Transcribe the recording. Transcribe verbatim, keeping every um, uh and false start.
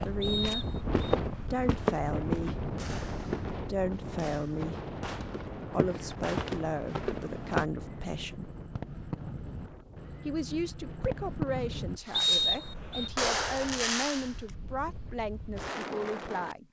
Serena, don't fail me, don't fail me. Olive spoke low, with a kind of passion. He was used to quick operations, however, and he had only a moment of bright blankness before replying.